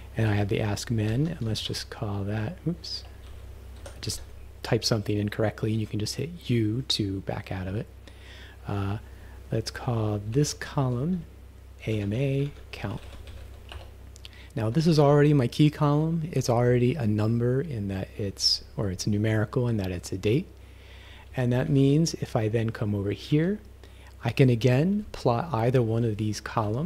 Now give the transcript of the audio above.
And I have the ask men, and let's just call that, oops, I just typed something incorrectly, and you can just hit U to back out of it. Let's call this column AMA count. Now this is already my key column. It's already a number in that it's numerical in that it's a date. And that means if I then come over here, I can again plot either one of these columns.